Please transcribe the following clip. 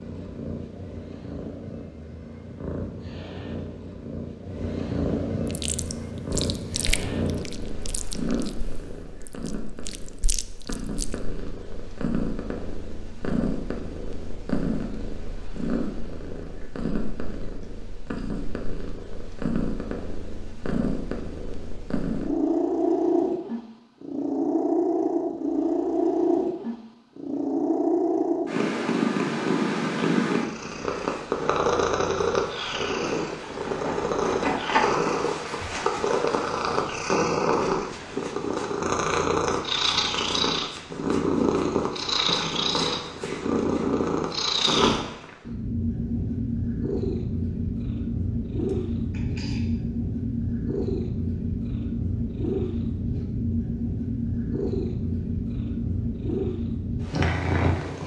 (no speech)